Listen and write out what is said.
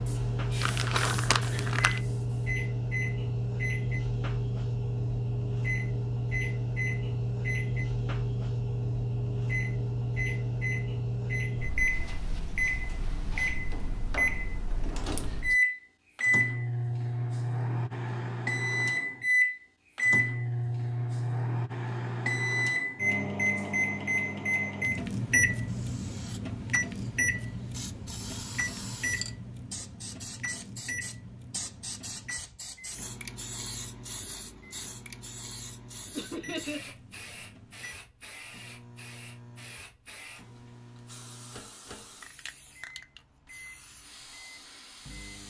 (no speech)